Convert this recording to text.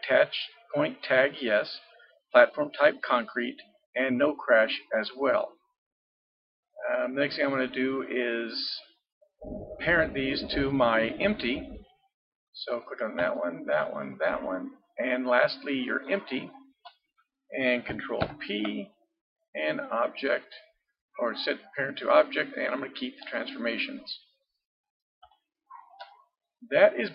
attach point tag yes, platform type concrete, and no crash as well. The next thing I'm going to do is parent these to my empty. So click on that one, that one, that one, and lastly your empty, and Control P, and object, or set parent to object, and I'm going to keep the transformations. That is